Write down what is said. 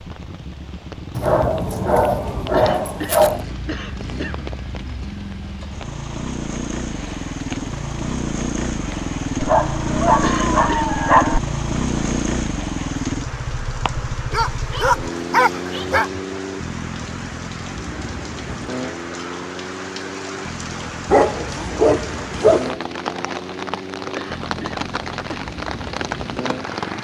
(no speech)